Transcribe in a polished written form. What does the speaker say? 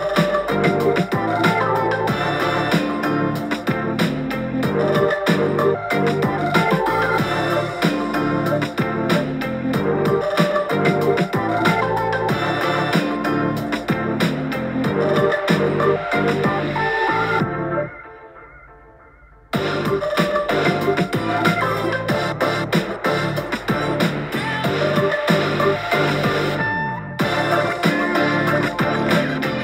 (no speech)